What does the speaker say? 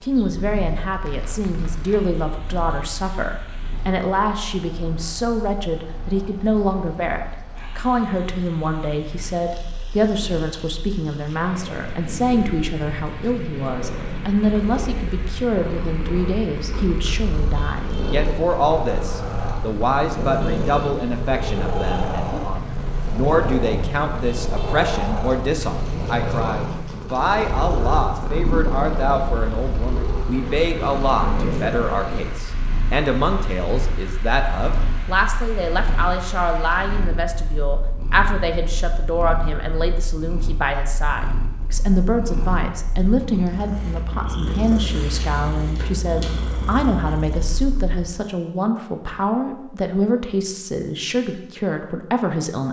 The king was very unhappy at seeing his dearly loved daughter suffer, and at last she became so wretched that he could no longer bear it. Calling her to him one day, he said, the other servants were speaking of their master, and saying to each other how ill he was, and that unless he could be cured within 3 days, he would surely die. Yet for all this, the wise but redouble in affection of them and honor. Nor do they count this oppression or dishonor. I cried, By Allah, favored art thou for an old woman. We beg Allah to better our case. And among tales is that of... Lastly, they left Ali Shar lying in the vestibule after they had shut the door on him and laid the saloon key by his side. And the bird's advice, and lifting her head from the pots and pans she was scouring, she said, I know how to make a soup that has such a wonderful power that whoever tastes it is sure to be cured, whatever his illness.